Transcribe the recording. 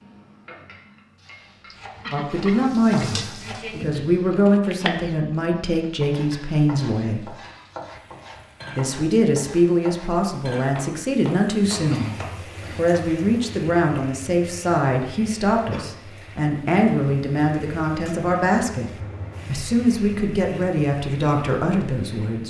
They did not mind it, because we were going for something that might take Jakey's pains away. This we did as speedily as possible, and succeeded none too soon. For as we reached the ground on the safe side, he stopped us, and angrily demanded the contents of our basket. As soon as we could get ready after the doctor uttered those words,